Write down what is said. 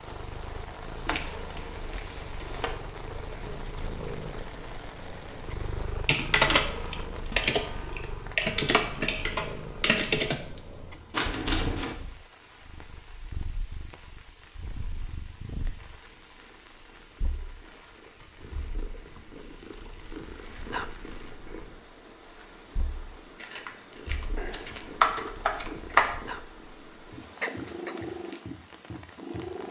(no speech)